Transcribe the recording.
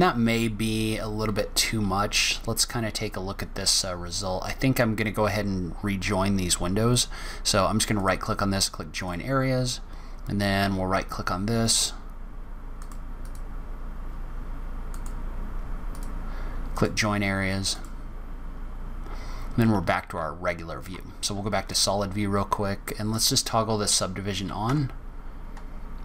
That may be a little bit too much. Let's kind of take a look at this result. I think I'm going to go ahead and rejoin these windows. So I'm just going to right click on this, click join areas, and then we'll right click on this, click join areas, and then we're back to our regular view. So we'll go back to solid view real quick, and let's just toggle this subdivision on.